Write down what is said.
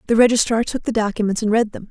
The registrar took the documents and read them.